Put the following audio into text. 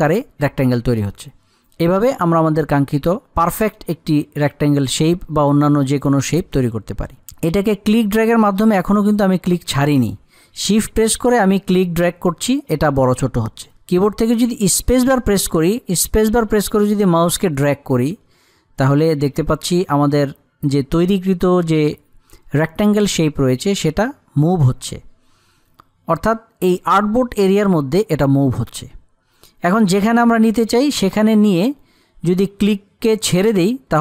আকারে রেক্ট্যাঙ্গেল তৈরি হচ্ছে। এভাবে আমরা আমাদের কাঙ্ক্ষিত পারফেক্ট একটি রেক্ট্যাঙ্গেল শেপ বা অন্যান্য যে কোনো শেপ তৈরি করতে পারি। এটাকে ক্লিক ড্র্যাগের মাধ্যমে এখনও কিন্তু আমি ক্লিক ছাড়িনি, শিফট প্রেস করে আমি ক্লিক ড্র্যাগ করছি, এটা বড় ছোট হচ্ছে। কিবোর্ড থেকে যদি স্পেস বার প্রেস করি, স্পেস বার প্রেস করে যদি মাউসকে ড্র্যাগ করি, তাহলে দেখতে পাচ্ছি আমাদের যে তৈরিকৃত যে রেক্ট্যাঙ্গেল শেপ রয়েছে সেটা মুভ হচ্ছে, অর্থাৎ এই আর্টবোর্ড এরিয়ার মধ্যে এটা মুভ হচ্ছে। এখন যেখানে আমরা নিতে চাই সেখানে নিয়ে যদি ক্লিককে ছেড়ে দেই